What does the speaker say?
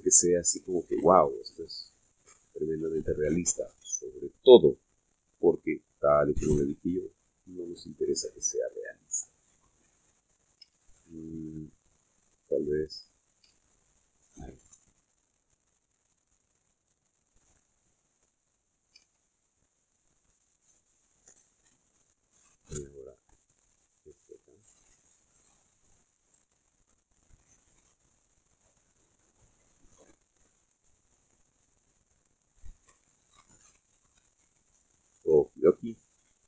que sea así como que wow, esto es tremendamente realista, sobre todo porque tal y como le dije yo, no nos interesa que sea realista. Tal vez y ahora esto acá. Okidoki.